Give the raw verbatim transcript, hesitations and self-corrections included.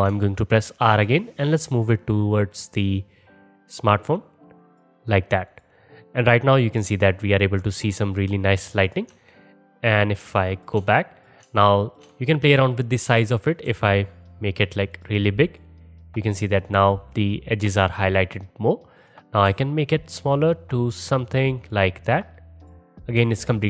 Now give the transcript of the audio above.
I'm going to press R again and let's move it towards the smartphone like that. And right now you can see that we are able to see some really nice lighting. And if I go back, now you can play around with the size of it. If I make it like really big, you can see that now the edges are highlighted more. Now I can make it smaller to something like that. Again, it's completely